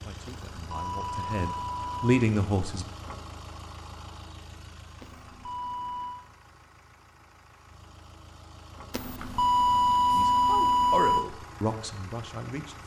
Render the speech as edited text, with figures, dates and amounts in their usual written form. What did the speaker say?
Tita and I walked ahead, leading the horses. Horrible rocks and brush, I reached